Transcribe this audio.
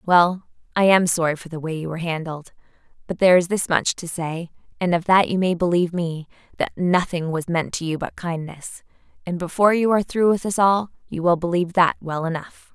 Well, I am sorry for the way you were handled, but there is this much to say, and of that you may believe me, that nothing was meant to you but kindness. And before you are through with us all, you will believe that well enough.